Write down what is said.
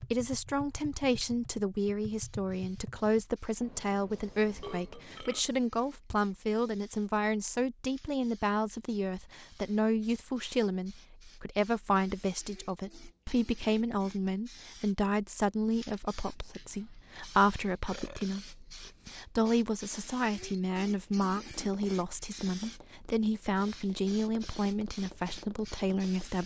It is a strong temptation to the weary historian to close the present tale with an earthquake which should engulf Plumfield and its environs so deeply in the bowels of the earth that no youthful Schliemann could ever find a vestige of it. He became an alderman, and died suddenly of apoplexy after a public dinner. Dolly was a society man of mark till he lost his money. Then he found congenial employment in a fashionable tailoring establishment.